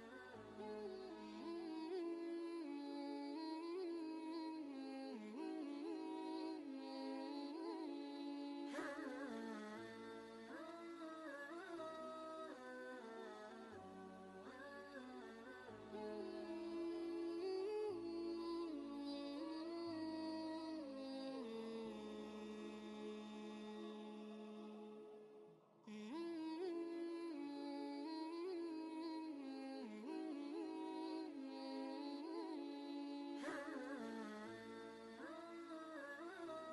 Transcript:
(no speech)